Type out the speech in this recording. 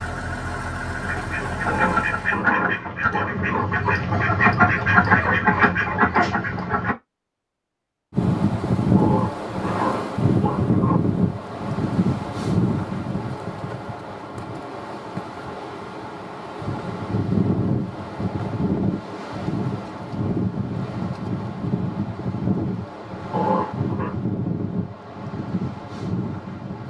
(no speech)